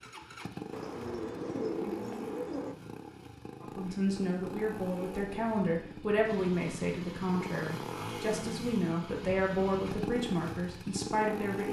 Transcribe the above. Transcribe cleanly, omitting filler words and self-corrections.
Hopkins know that we are bored with their calendar, whatever we may say to the contrary, just as we know that they are bored with the bridge markers, in spite of their